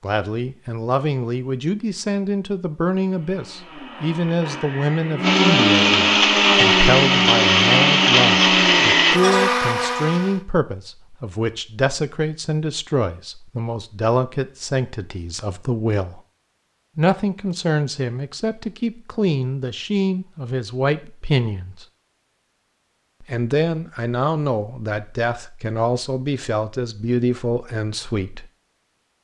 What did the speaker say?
Gladly and lovingly would you descend into the burning abyss, even as the women of India do, compelled by a mad love, the cruel, constraining purpose of which desecrates and destroys the most delicate sanctities of the will. Nothing concerns him except to keep clean the sheen of his white pinions. And then I now know that death can also be felt as beautiful and sweet.